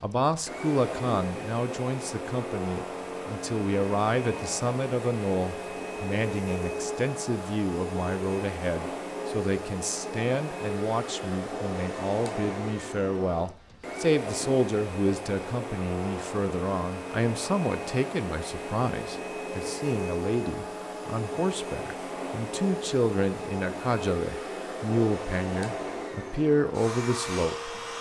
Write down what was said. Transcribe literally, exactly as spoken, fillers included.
Abbas Kula Khan now joins the company until we arrive at the summit of a knoll, commanding an extensive view of my road ahead, so they can stand and watch me when they all bid me farewell, save the soldier who is to accompany me further on. I am somewhat taken by surprise at seeing a lady on horseback and two children in a kajale, mule pannier, appear over the slope.